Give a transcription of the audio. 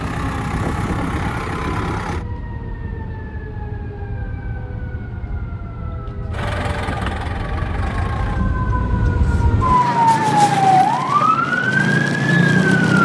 (no speech)